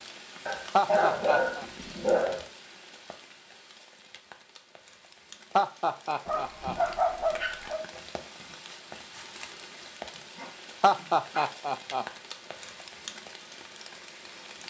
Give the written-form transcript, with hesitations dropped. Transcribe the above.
(no speech)